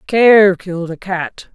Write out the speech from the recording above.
Care killed a cat.